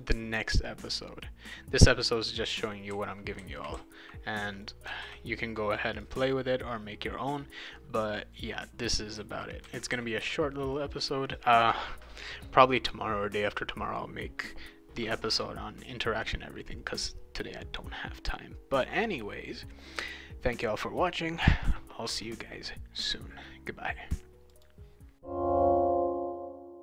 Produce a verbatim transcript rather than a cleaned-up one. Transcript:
the next episode. This episode is just showing you what I'm giving you all, and you can go ahead and play with it or make your own. But yeah, this is about it. It's gonna be a short little episode. Uh, probably tomorrow or day after tomorrow I'll make the episode on interaction and everything, because today I don't have time. But anyways, thank you all for watching. I'll see you guys soon. Goodbye.